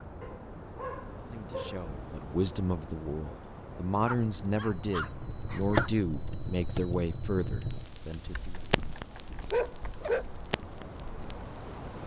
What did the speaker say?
Nothing to show but wisdom of the world. The moderns never did, nor do, make their way further than to the